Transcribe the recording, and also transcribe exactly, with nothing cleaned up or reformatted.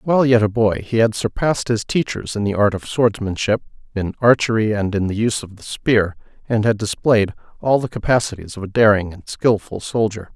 While yet a boy, he had surpassed his teachers in the art of swordsmanship, in archery, and in the use of the spear, and had displayed all the capacities of a daring and skillful soldier.